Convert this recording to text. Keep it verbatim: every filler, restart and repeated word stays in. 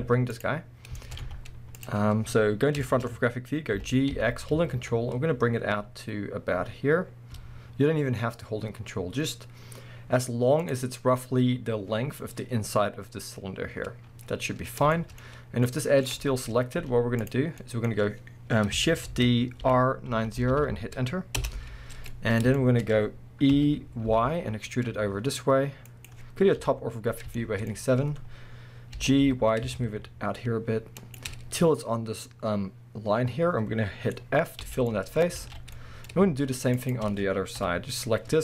bring this guy. Um, so go into your front orthographic view, go G, X, hold in control. I'm going to bring it out to about here. You don't even have to hold in control, just as long as it's roughly the length of the inside of the cylinder here. That should be fine. And if this edge is still selected, what we're going to do is we're going to go um, Shift D R ninety and hit enter. And then we're going to go E, Y and extrude it over this way. Go to your top orthographic view by hitting seven. G, Y, just move it out here a bit till it's on this um, line here. I'm going to hit F to fill in that face. I'm going to do the same thing on the other side. Just select this.